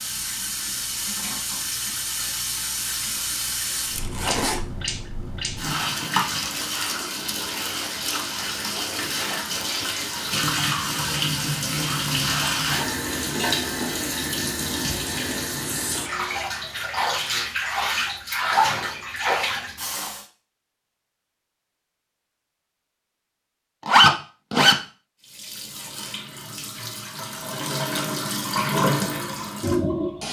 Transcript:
(no speech)